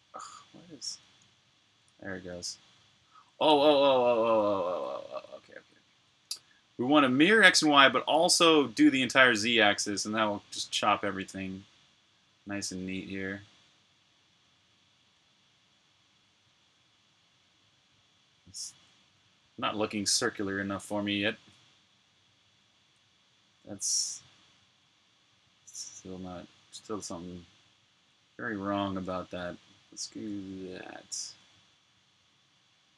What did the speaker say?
Ugh, what is... There it goes. Okay. We want to mirror X and Y, but also do the entire Z-axis, and that will just chop everything nice and neat here. It's not looking circular enough for me yet. That's still something very wrong about that. Let's do that.